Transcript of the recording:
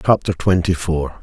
Chapter 24.